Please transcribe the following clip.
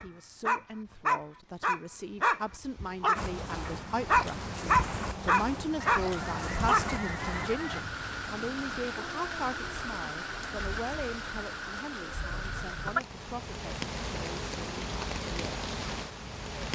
He was so enthralled that he received absent-mindedly and without gratitude the mountainous bull's-eye passed to him from Ginger, and only gave a half-hearted smile when a well-aimed pellet from Henry's hand sent one of the croquet-pheasants away singing into the air.